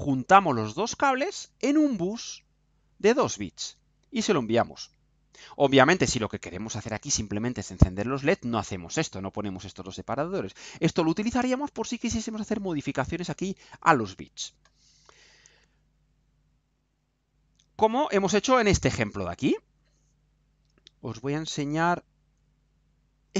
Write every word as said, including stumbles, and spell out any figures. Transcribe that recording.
juntamos los dos cables en un bus de dos bits y se lo enviamos. Obviamente, si lo que queremos hacer aquí simplemente es encender los L E D, no hacemos esto, no ponemos estos dos separadores. Esto lo utilizaríamos por si quisiésemos hacer modificaciones aquí a los bits. Como hemos hecho en este ejemplo de aquí. Os voy a enseñar